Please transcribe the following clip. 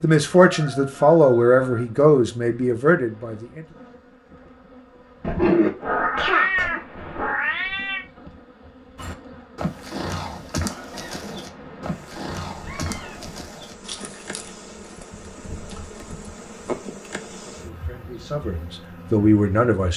The misfortunes that follow wherever he goes may be averted by the cat. Friendly sovereigns, though we were none of us